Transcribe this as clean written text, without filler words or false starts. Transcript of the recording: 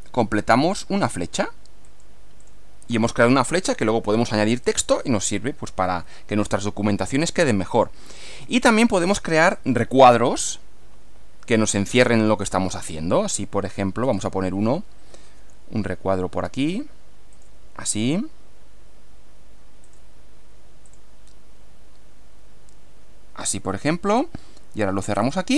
completamos una flecha. Y hemos creado una flecha que luego podemos añadir texto y nos sirve pues para que nuestras documentaciones queden mejor. Y también podemos crear recuadros que nos encierren en lo que estamos haciendo. Así, por ejemplo, vamos a poner un recuadro por aquí. Así. Así, por ejemplo. Y ahora lo cerramos aquí.